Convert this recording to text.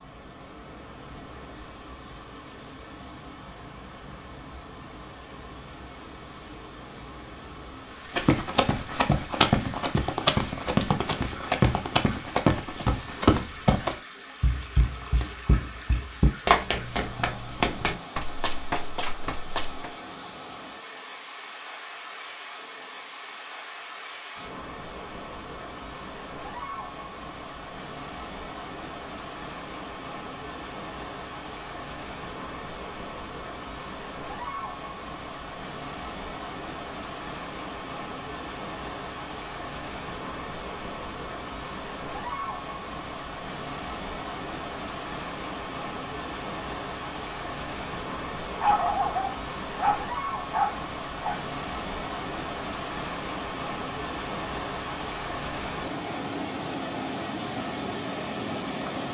(no speech)